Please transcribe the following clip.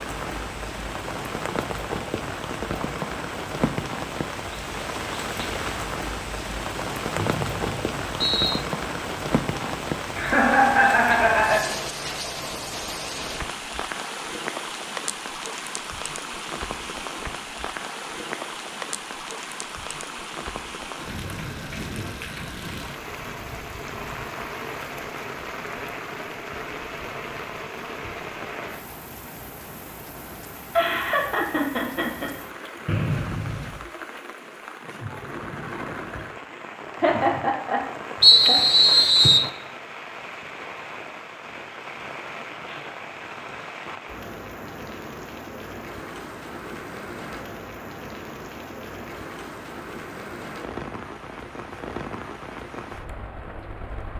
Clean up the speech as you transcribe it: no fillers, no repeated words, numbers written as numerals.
(no speech)